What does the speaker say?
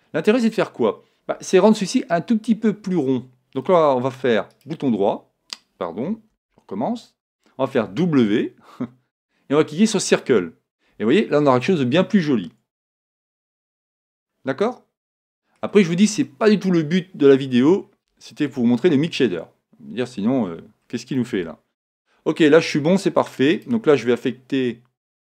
L'intérêt, c'est de faire quoi? C'est rendre ceci un tout petit peu plus rond. Donc là, on va faire bouton droit. Pardon, je recommence. On va faire W. Et on va cliquer sur Circle. Et vous voyez, là, on aura quelque chose de bien plus joli. D'accord? Après, je vous dis, c'est pas du tout le but de la vidéo. C'était pour vous montrer les mix shaders. Dire sinon, qu'est-ce qu'il nous fait là? Ok, là, je suis bon, c'est parfait. Donc là, je vais affecter